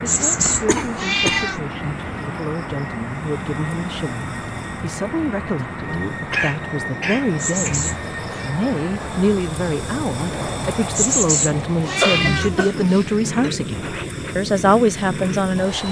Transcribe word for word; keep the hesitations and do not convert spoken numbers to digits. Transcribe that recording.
His thoughts slipped into supplication to the little old gentleman who had given him the shilling. He suddenly recollected that that was the very day, nay, nearly the very hour, at which the little old gentleman had said he should be at the notary's house again. As always happens on an ocean